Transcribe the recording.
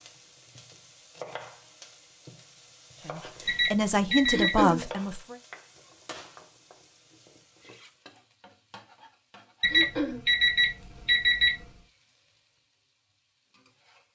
And as I hinted above, I'm afraid.